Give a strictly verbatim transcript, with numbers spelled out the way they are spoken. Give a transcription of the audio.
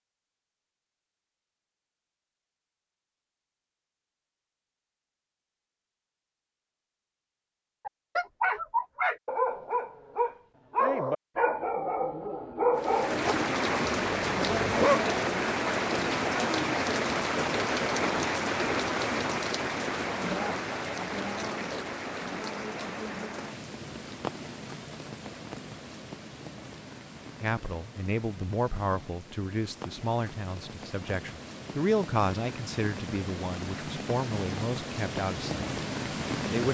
Hey, but capital enabled the more powerful to reduce the smaller towns to subjection. The real cause I consider to be the one which was formerly most kept out of sight. They would